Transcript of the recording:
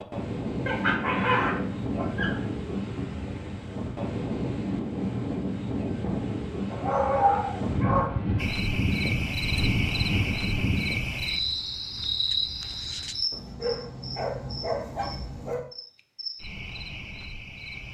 (no speech)